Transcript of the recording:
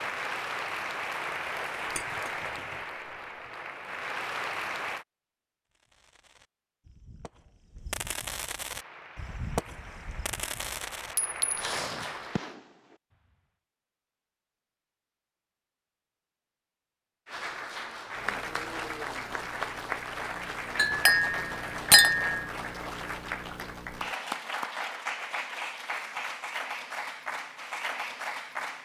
(no speech)